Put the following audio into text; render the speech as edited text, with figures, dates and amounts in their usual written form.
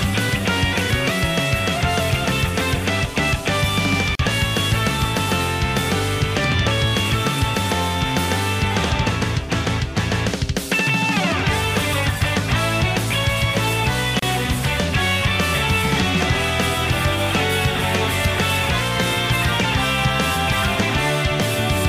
(no speech)